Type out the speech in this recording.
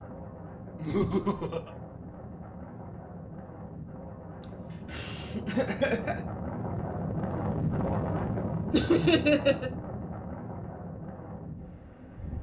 (no speech)